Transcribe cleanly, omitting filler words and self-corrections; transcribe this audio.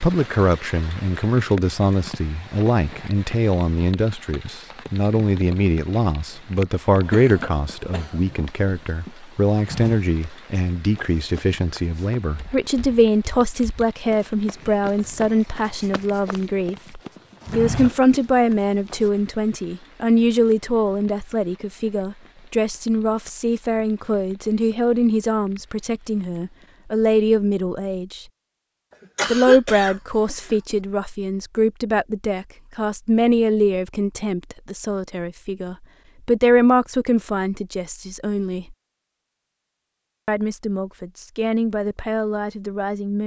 Public corruption and commercial dishonesty alike entail on the industrious not only the immediate loss, but the far greater cost of weakened character, relaxed energy, and decreased efficiency of labour. Richard Devine tossed his black hair from his brow in sudden passion of love and grief. He was confronted by a man of 22, unusually tall and athletic of figure, dressed in rough seafaring clothes, and who held in his arms, protecting her, a lady of middle age. The low-browed, coarse-featured ruffians grouped about the deck cast many a leer of contempt at the solitary figure, but their remarks were confined to gestures only. Cried Mr. Mogford, scanning by the pale light of the rising moon